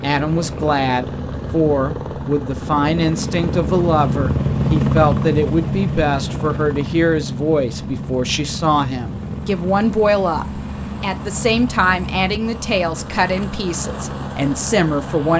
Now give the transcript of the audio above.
Adam was glad, for, with the fine instinct of a lover, he felt that it would be best for her to hear his voice before she saw him. Give 1 boil up, at the same time adding the tails cut in pieces, and simmer for 1